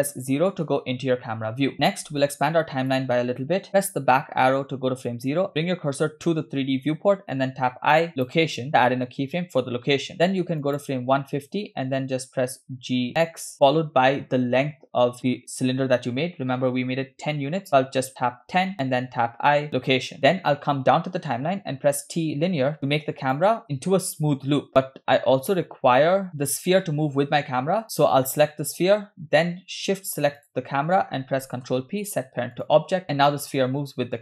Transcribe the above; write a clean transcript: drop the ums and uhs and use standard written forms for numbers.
press 0 to go into your camera view. Next, we'll expand our timeline by a little bit. Press the back arrow to go to frame 0. Bring your cursor to the 3D viewport and then tap I location to add in a keyframe for the location. Then you can go to frame 150 and then just press GX followed by the length of the cylinder that you made. Remember, we made it 10 units. So I'll just tap 10 and then tap I location. Then I'll come down to the timeline and press T linear to make the camera into a smooth loop. But I also require the sphere to move with my camera. So I'll select the sphere, then shift select the camera and press Ctrl P, set parent to object. And now the sphere moves with the